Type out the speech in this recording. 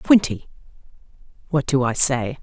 Pointy. What do I say?